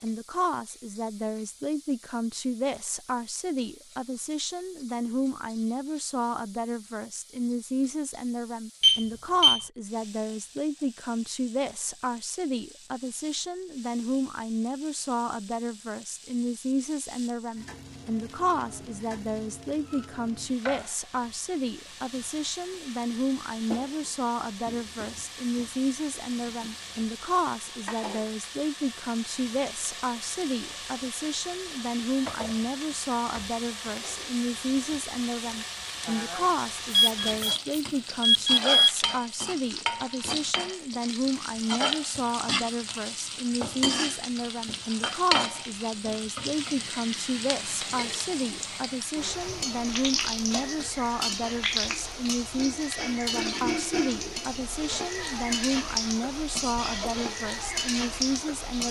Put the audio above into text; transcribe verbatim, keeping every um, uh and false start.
And the cause is that there is lately come to this, our city, a physician than whom I never saw a better versed in diseases and their remedies. And the cause is that there is lately come to this, our city, a physician than whom I never saw a better versed in diseases and their remedies. And the cause is that there is lately come to this, our city, a physician than whom I never saw a better versed in diseases and their remedies. And the cause is that there is lately come to this, our city, a physician than whom I never saw a better versed in diseases and their remedies. And the cause is that there is lately come to this, our city, a physician than whom I never saw a better versed in diseases and their remedies. And the cause is that there is lately come to this, our city, a physician than whom I never saw a better versed in diseases and their remedies. Our city, a physician than whom I never saw a better versed in diseases and their